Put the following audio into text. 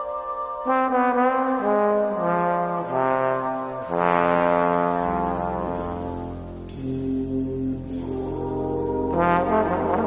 (no speech)